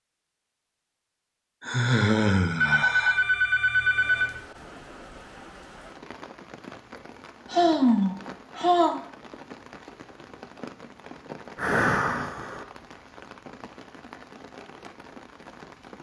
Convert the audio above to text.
(no speech)